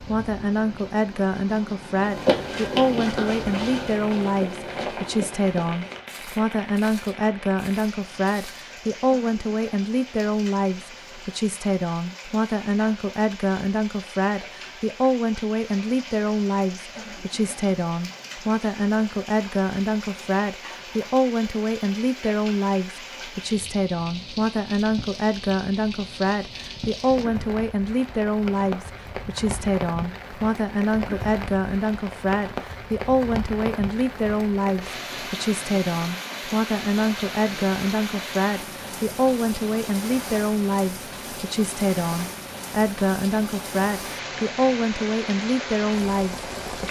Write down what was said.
Mother and Uncle Edgar and Uncle Fred, they all went away and lived their own lives, but she stayed on. Mother and Uncle Edgar and Uncle Fred, they all went away and lived their own lives, but she stayed on. Mother and Uncle Edgar and Uncle Fred, they all went away and lived their own lives, but she stayed on. Mother and Uncle Edgar and Uncle Fred, they all went away and lived their own lives, but she stayed on. Mother and Uncle Edgar and Uncle Fred, they all went away and lived their own lives, but she stayed on. Mother and Uncle Edgar and Uncle Fred, they all went away and lived their own lives, but she stayed on. Mother and Uncle Edgar and Uncle Fred, they all went away and lived their own lives, but she stayed on. Edgar and Uncle Fred, they all went away and lived their own lives,